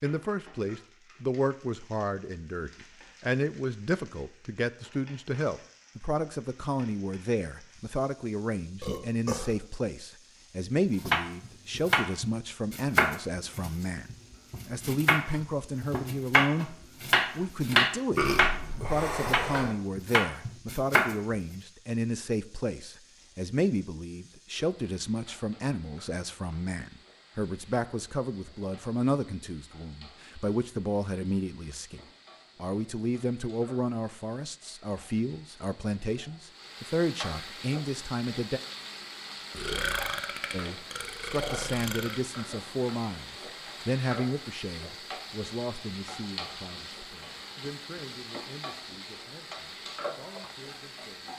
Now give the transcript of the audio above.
In the first place, the work was hard and dirty, and it was difficult to get the students to help. The products of the colony were there, methodically arranged and in a safe place, as Mabie believed, sheltered as much from animals as from man. As to leaving Pencroft and Herbert here alone, we could not do it. The products of the colony were there, methodically arranged and in a safe place, as Mabie believed, sheltered as much from animals as from man. Herbert's back was covered with blood from another contused wound, by which the ball had immediately escaped. Are we to leave them to overrun our forests, our fields, our plantations? The third shot, aimed this time at the struck the sand at a distance of 4 miles, then having ricocheted, was lost in the sea of cloudy spray. Then trained in the industries of medicine, volunteered themselves.